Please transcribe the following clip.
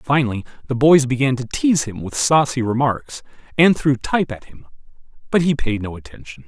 Finally, the boys began to tease him with saucy remarks, and threw type at him, but he paid no attention.